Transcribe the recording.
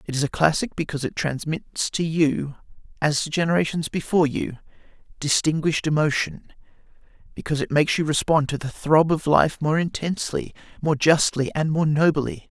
It is a classic because it transmits to you, as to generations before you, distinguished emotion, because it makes you respond to the throb of life more intensely, more justly, and more nobly.